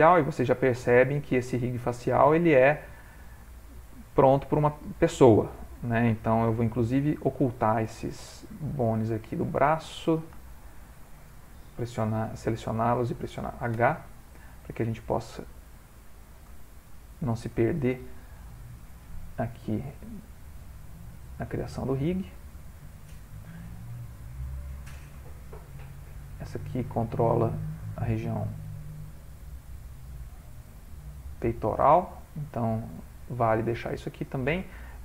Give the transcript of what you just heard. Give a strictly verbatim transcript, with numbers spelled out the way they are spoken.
E vocês já percebem que esse rig facial ele é pronto por uma pessoa, né? Então eu vou inclusive ocultar esses bones aqui do braço, pressionar, selecioná-los e pressionar H, para que a gente possa não se perder aqui na criação do rig. Essa aqui controla a região peitoral, então vale deixar isso aqui também.